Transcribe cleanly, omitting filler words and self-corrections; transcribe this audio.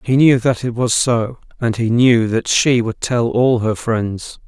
He knew that it was so, and he knew that she would tell all her friends.